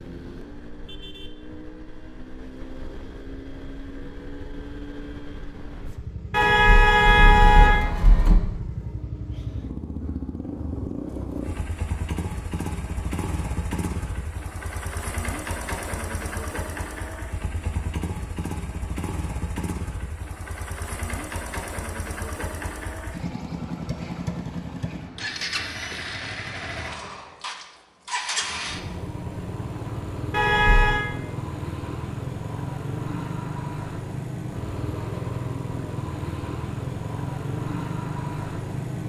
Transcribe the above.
(no speech)